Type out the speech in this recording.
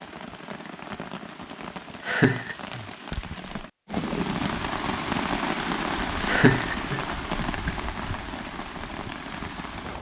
(no speech)